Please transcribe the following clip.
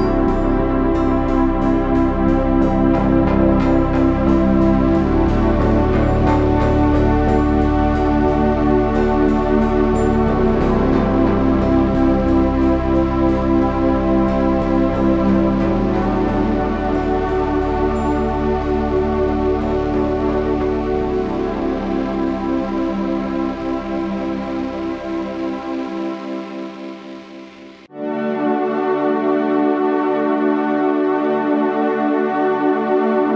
(no speech)